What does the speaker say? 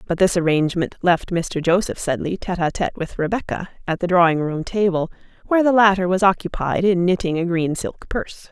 But this arrangement left Mr. Joseph Sedley tete-a-tete with Rebecca at the drawing-room table, where the latter was occupied in knitting a green silk purse.